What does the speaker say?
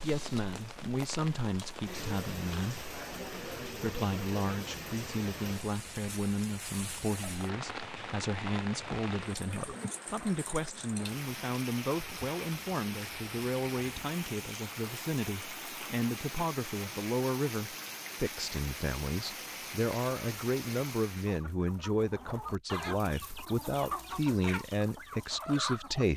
"Yes, ma'am, we sometimes keep tavern, ma'am," replied a large, greasy-looking, black-haired woman of some 40 years, as her hands folded within her. "Stopping to question them, we found them both well informed as to the railway timetables of the vicinity, and the topography of the lower river." Fixed in families, there are a great number of men who enjoy the comforts of life without feeling an exclusive taste